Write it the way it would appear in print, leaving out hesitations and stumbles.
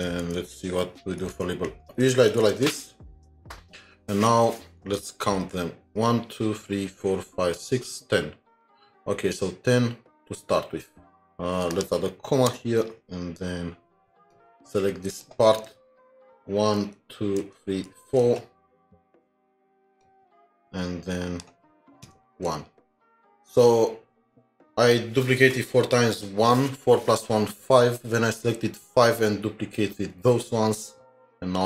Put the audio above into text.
And let's see what we do for label. Usually I do like this. And now let's count them. 1, 2, 3, 4, 5, 6, 10. Okay, so 10 to start with. Let's add a comma here and then select this part. 1, 2, 3, 4. And then 1. So I duplicate it 4 times. 1, 4 plus 1, 5. Then I selected 5 and duplicated those ones. And now